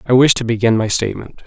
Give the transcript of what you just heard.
I wish to begin my statement.